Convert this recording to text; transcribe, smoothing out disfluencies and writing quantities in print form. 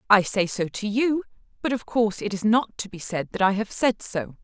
I say so to you, but of course it is not to be said that I have said so.